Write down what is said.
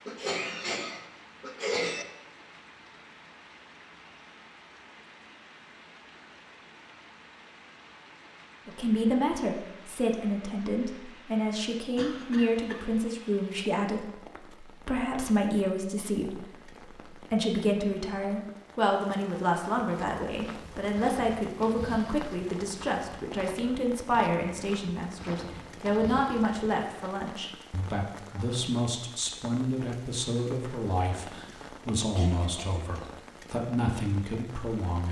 "What can be the matter?" said an attendant, and as she came near to the prince's room, she added, "Perhaps my ear was deceived," and she began to retire. Well, the money would last longer that way, but unless I could overcome quickly the distrust which I seemed to inspire in station masters, there would not be much left for lunch. That this most splendid episode of her life was almost over, that nothing could prolong